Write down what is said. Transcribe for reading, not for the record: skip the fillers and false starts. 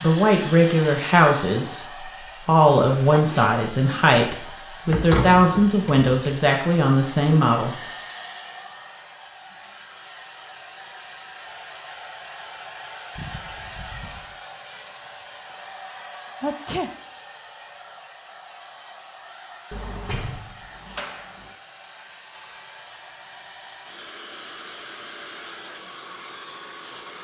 The white regular houses, all of one size and height, with their thousands of windows exactly on the same model. Achoo!